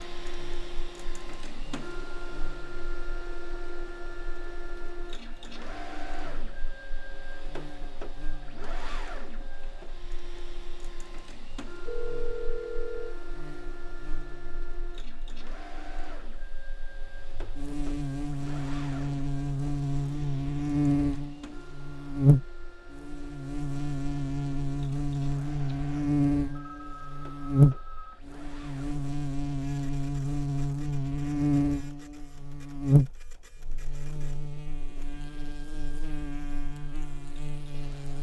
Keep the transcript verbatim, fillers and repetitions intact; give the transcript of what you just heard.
(no speech)